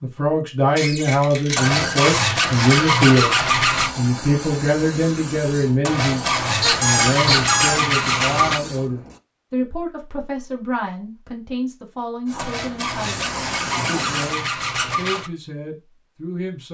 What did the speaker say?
The frogs died in the houses, in the courts, and in the fields. And the people gathered them together in many heaps, and the land was filled with a vile odor. The report of Professor Bryan contains the following pertinent paragraph: "This man shaved his head, threw himself